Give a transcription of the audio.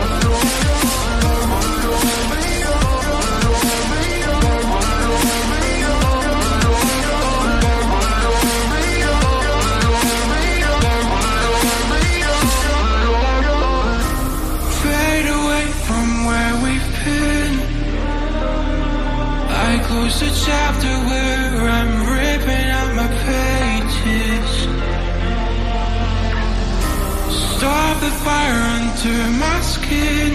Close the chapter where I'm ripping out my pages. Start the fire under my skin.